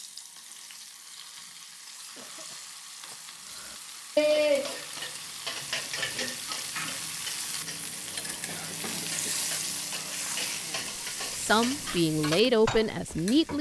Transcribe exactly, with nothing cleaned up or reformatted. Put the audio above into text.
Some being laid open as neatly